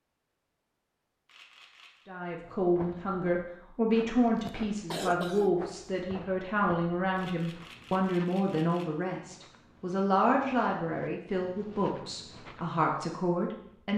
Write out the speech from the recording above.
Die of cold and hunger, or be torn to pieces by the wolves that he heard howling around him. Wonder more than all the rest was a large library filled with books, a harpsichord, and